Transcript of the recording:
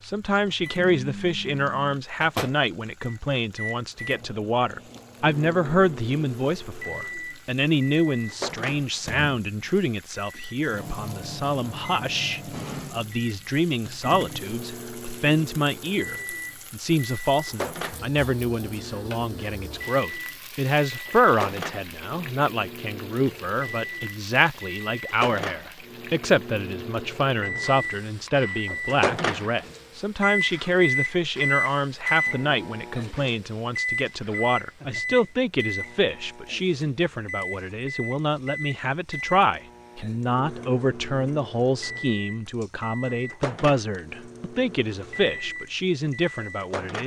Sometimes she carries the fish in her arms half the night when it complains and wants to get to the water. I've never heard the human voice before, and any new and strange sound intruding itself here upon the solemn hush of these dreaming solitudes offends my ear and seems a false note. I never knew one to be so long getting its growth. It has fur on its head now, not like kangaroo fur, but exactly like our hair, except that it is much finer and softer, and instead of being black, is red. Sometimes she carries the fish in her arms half the night when it complains and wants to get to the water. I still think it is a fish, but she is indifferent about what it is and will not let me have it to try. Cannot overturn the whole scheme to accommodate the buzzard. I think it is a fish, but she is indifferent about what it is.